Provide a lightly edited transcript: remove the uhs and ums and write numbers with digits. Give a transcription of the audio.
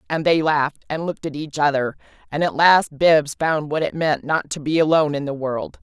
And they laughed and looked at each other, and at last Bibbs found what it meant not to be alone in the world.